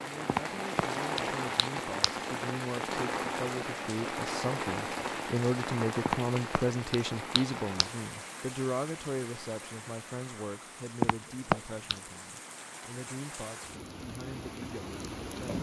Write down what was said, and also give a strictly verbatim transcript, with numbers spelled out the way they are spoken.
DreamWorks takes the puzzle to create a something in order to make a common presentation feasible in the room. The derogatory reception of my friend's work had made a deep impression upon me, and the dream thoughts behind the ego